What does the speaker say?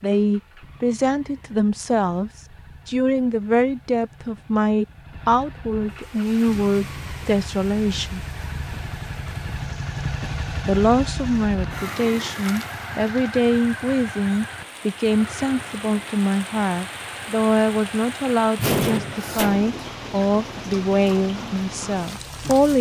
They presented themselves during the very depth of my outward and inward desolation. The loss of my reputation, every day increasing, became sensible to my heart, though I was not allowed to justify or bewail myself.